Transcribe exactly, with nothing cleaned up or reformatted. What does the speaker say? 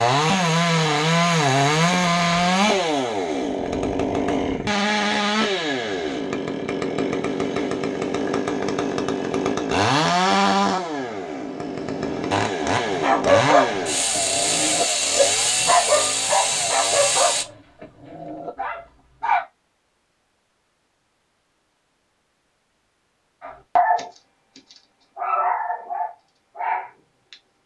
(no speech)